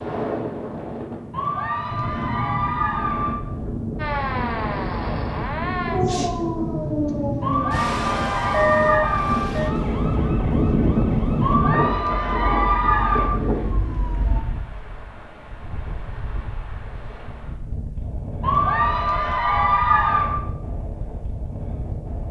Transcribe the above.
(no speech)